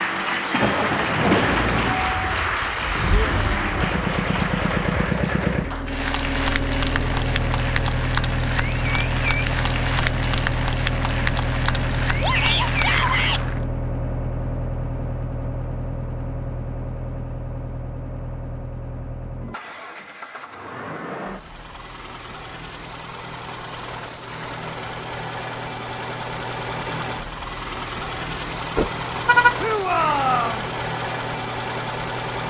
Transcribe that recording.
(no speech)